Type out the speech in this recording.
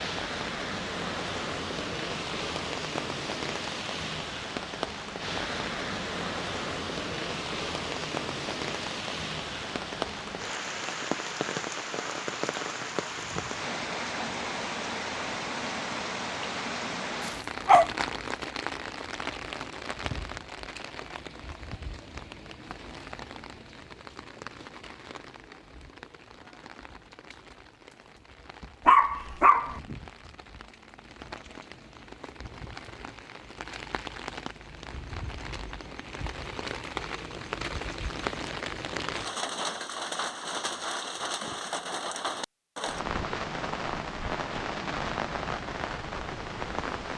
(no speech)